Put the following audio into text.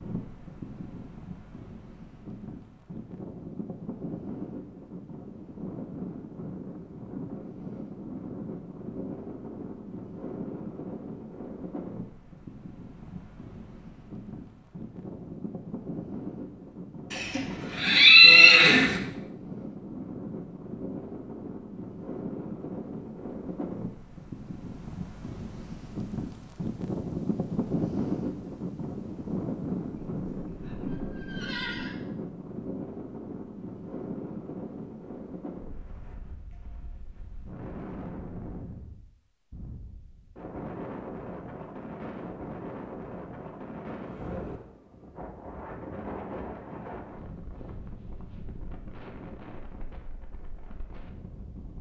(no speech)